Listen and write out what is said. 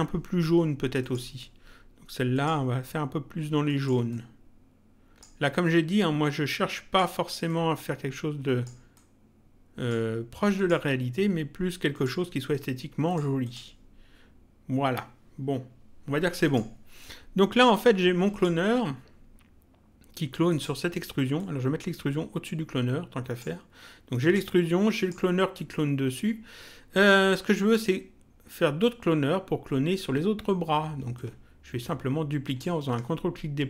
un peu plus jaune peut-être aussi. Donc celle-là, on va la faire un peu plus dans les jaunes. Là, comme j'ai dit, hein, moi je cherche pas forcément à faire quelque chose de proche de la réalité, mais plus quelque chose qui soit esthétiquement joli. Voilà. Bon, on va dire que c'est bon. Donc là, en fait, j'ai mon cloneur qui clone sur cette extrusion. Alors, je vais mettre l'extrusion au-dessus du cloneur, tant qu'à faire. Donc, j'ai l'extrusion, j'ai le cloneur qui clone dessus. Ce que je veux, c'est faire d'autres cloneurs pour cloner sur les autres bras. Donc, je vais simplement dupliquer en faisant un CTRL-clic des